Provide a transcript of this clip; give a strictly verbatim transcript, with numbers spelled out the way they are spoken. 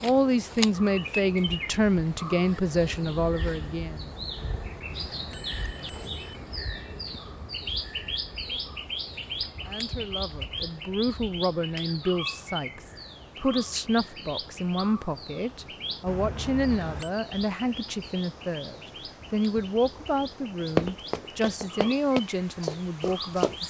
All these things made Fagin determined to gain possession of Oliver again. And her lover, a brutal robber named Bill Sykes, put a snuff box in one pocket, a watch in another, and a handkerchief in a third. Then he would walk about the room just as any old gentleman would walk about the